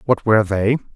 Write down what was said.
What were they?